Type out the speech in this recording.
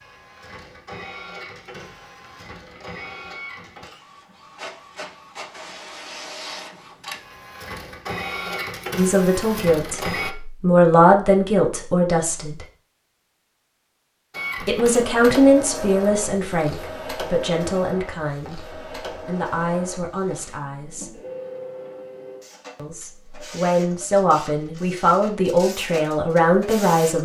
He's a little gilt, more laud than gilt or dusted. It was a countenance fearless and frank, but gentle and kind, and the eyes were honest eyes. When, so often, we followed the old trail around the rise of